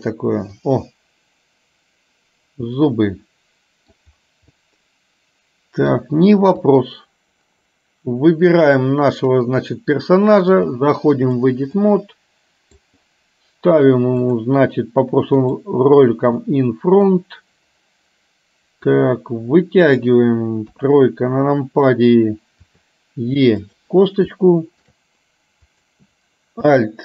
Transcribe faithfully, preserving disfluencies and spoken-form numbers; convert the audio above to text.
такое. О, зубы. Так, не вопрос. Выбираем нашего, значит, персонажа, заходим в Edit Mode, ставим ему, значит, по прошлым роликам in front. Так, вытягиваем тройка на нампаде E косточку, Alt